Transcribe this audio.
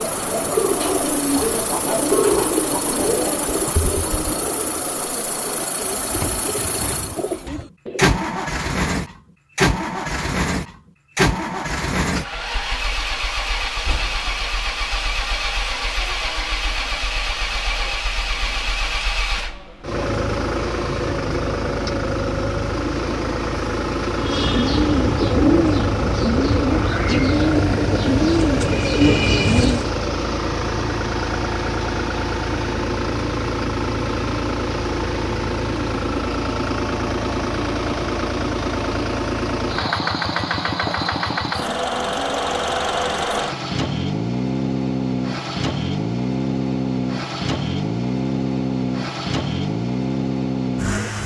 (no speech)